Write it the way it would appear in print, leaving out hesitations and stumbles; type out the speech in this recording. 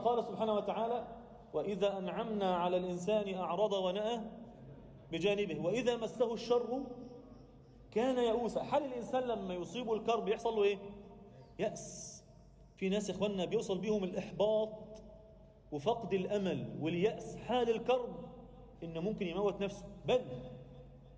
قال سبحانه وتعالى: وإذا أنعمنا على الإنسان أعرض ونأى بجانبه وإذا مسه الشر كان يئوسا. حال الإنسان لما يصيبه الكرب يحصل له إيه؟ يأس. في ناس يا إخواننا بيوصل بيهم الإحباط وفقد الأمل واليأس حال الكرب إنه ممكن يموت نفسه، بل